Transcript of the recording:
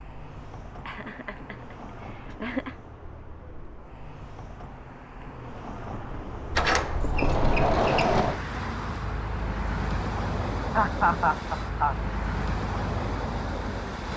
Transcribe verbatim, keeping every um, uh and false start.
(no speech)